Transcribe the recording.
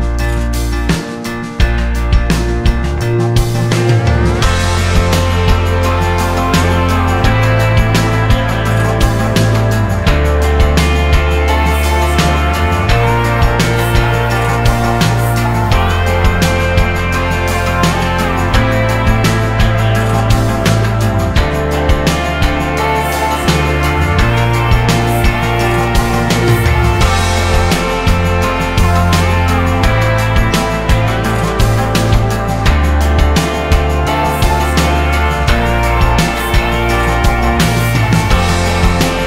(no speech)